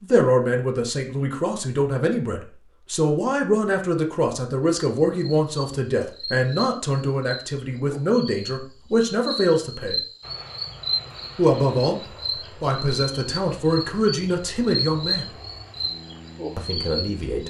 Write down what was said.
There are men with the St. Louis Cross who don't have any bread. So why run after the cross at the risk of working oneself to death and not turn to an activity with no danger, which never fails to pay? Well, above all, I possess the talent for encouraging a timid young man. Nothing can alleviate